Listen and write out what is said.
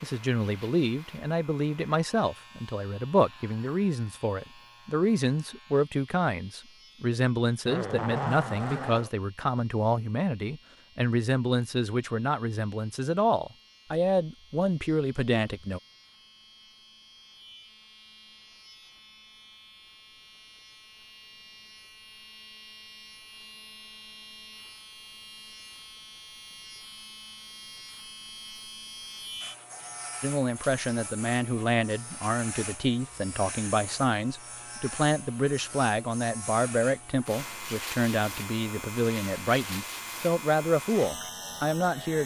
This is generally believed, and I believed it myself until I read a book giving the reasons for it. The reasons were of two kinds: resemblances that meant nothing because they were common to all humanity, and resemblances which were not resemblances at all. I add one purely pedantic note. General impression that the man who landed, armed to the teeth and talking by signs, to plant the British flag on that barbaric temple, which turned out to be the pavilion at Brighton, felt rather a fool. I am not here